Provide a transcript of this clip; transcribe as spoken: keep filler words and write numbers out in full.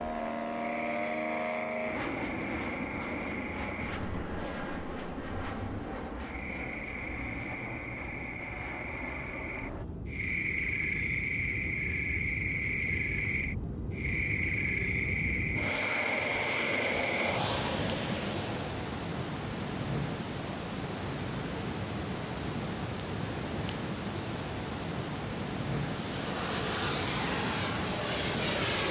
(no speech)